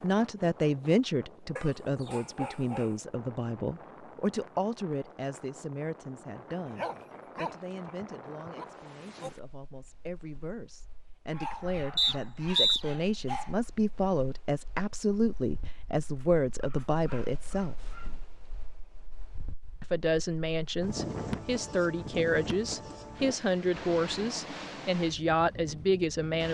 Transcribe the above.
Not that they ventured to put other words between those of the Bible, or to alter it as the Samaritans had done, but they invented long explanations of almost every verse, and declared that these explanations must be followed as absolutely as the words of the Bible itself. A dozen mansions, his 30 carriages, his 100 horses, and his yacht as big as a man